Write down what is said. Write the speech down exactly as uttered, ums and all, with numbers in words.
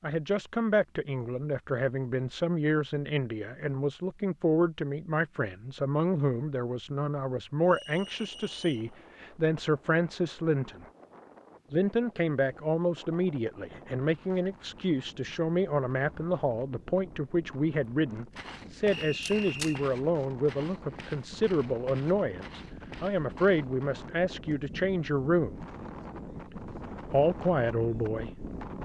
I had just come back to England after having been some years in India, and was looking forward to meet my friends, among whom there was none I was more anxious to see than Sir Francis Linton. Linton came back almost immediately, and making an excuse to show me on a map in the hall the point to which we had ridden, said as soon as we were alone, with a look of considerable annoyance, "I am afraid we must ask you to change your room." "All quiet, old boy."